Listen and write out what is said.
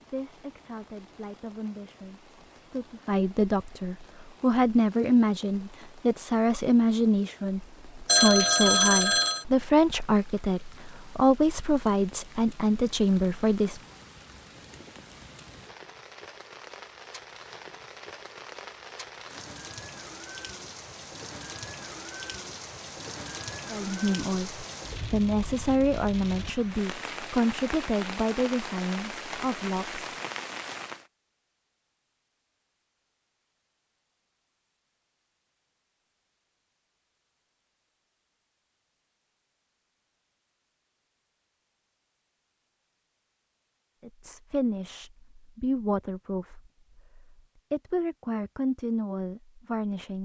This exalted flight of ambition stupefied the doctor, who had never imagined that Sarah's imagination soared so high. The French architect always provides an antechamber for this. Telling him all the necessary ornament should be contributed by the design of locks. Its finish be waterproof. It will require continual varnishing